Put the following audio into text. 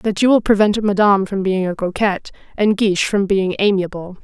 that you will prevent Madame from being a coquette, and Guiche from being amiable.